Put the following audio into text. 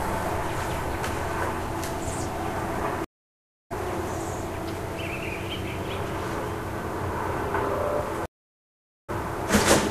(no speech)